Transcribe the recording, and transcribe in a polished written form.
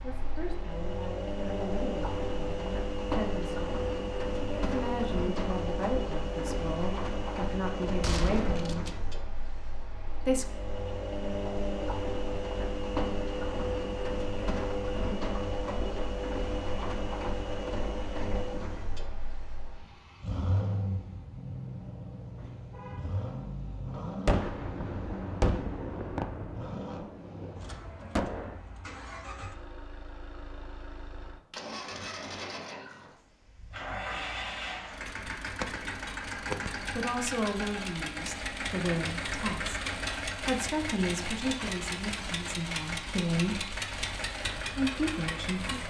That's the first time we had to hear a lady said this one. I can't imagine to have divided like this role that cannot be taken away from them. They but also awareness for their task had struck him as particularly significant somehow. Feeling and feverish and